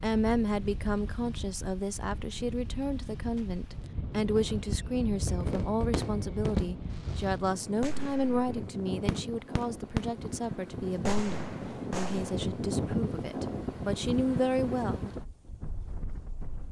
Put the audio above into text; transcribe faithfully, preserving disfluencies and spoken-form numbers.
M M had become conscious of this after she had returned to the convent, and wishing to screen herself from all responsibility, she had lost no time in writing to me that she would cause the projected supper to be abandoned, in case I should disapprove of it. But she knew very well